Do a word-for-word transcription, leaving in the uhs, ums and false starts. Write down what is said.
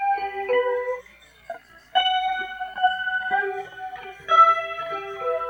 (no speech)